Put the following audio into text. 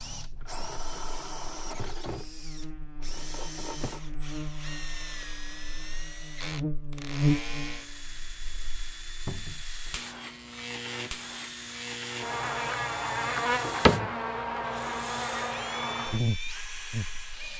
(no speech)